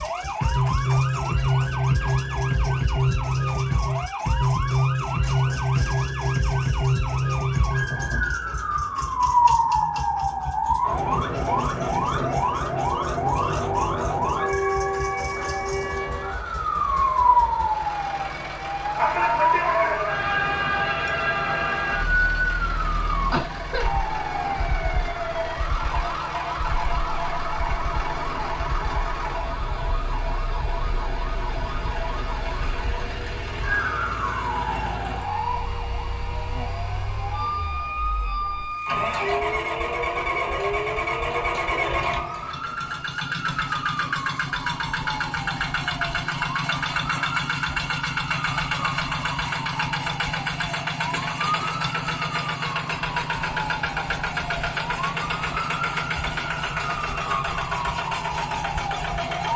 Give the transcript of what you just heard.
(no speech)